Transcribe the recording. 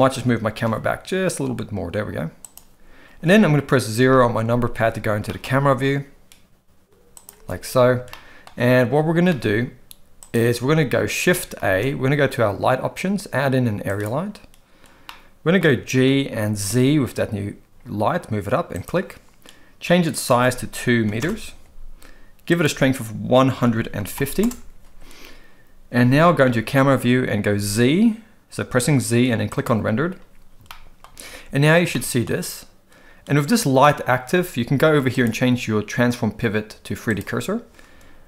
Might just move my camera back just a little bit more. There we go. And then I'm going to press 0 on my number pad to go into the camera view, like so. And what we're going to do is we're going to go Shift A, we're going to go to our light options, add in an area light. We're going to go G and Z with that new light, move it up and click. Change its size to 2 meters. Give it a strength of 150. And now go into camera view and go Z. So pressing Z and then click on rendered. And now you should see this. And with this light active, you can go over here and change your transform pivot to 3D cursor.